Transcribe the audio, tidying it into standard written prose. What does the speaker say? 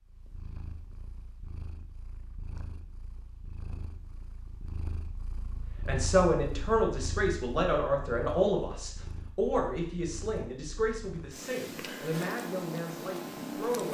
And so an eternal disgrace will light on Arthur and all of us. Or, if he is slain, the disgrace will be the same, and the mad young man's life will be thrown away.